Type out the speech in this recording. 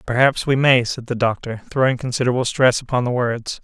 "Perhaps we may," said the doctor, throwing considerable stress upon the words.